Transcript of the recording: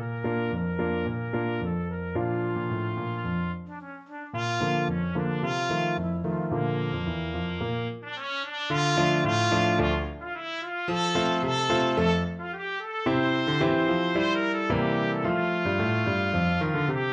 (no speech)